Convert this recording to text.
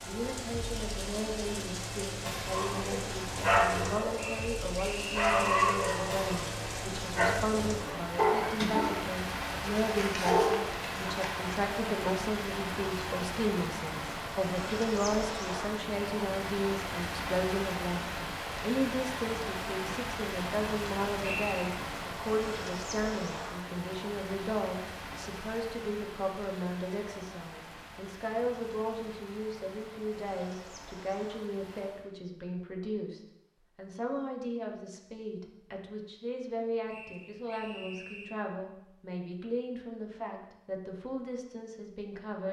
Voluntary or voluntary which is responded by affecting vascular nerve impulses which have contracted the muscles of the feet or skin muscles, or have given rise to associated ideas and explosion of laughter. Any distance between 6 and a dozen miles a day, according to the standard and condition of the dog, is supposed to be the proper amount of exercise, and scales are brought into use every few days to gauge the effect which is being produced. And some idea of the speed at which these very active little animals can travel may be gleaned from the fact that the full distance has been covered